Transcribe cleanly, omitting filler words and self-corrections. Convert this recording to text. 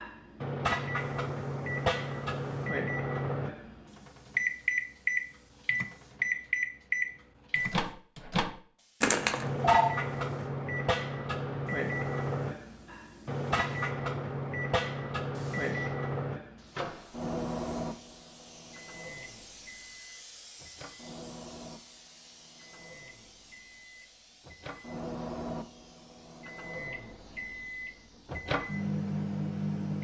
Wait. Wait. Wait.